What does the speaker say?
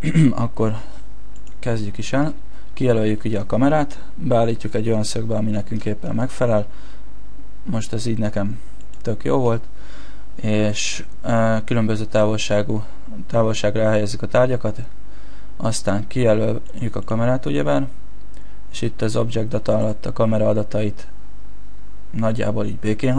akkor kezdjük is el. Kijelöljük ugye a kamerát, beállítjuk egy olyan szögbe, ami nekünk éppen megfelel. Most ez így nekem tök jó volt, és különböző távolságra elhelyezzük a tárgyakat, aztán kijelöljük a kamerát ugyebár, és itt az Object Data alatt a kamera adatait nagyjából így békén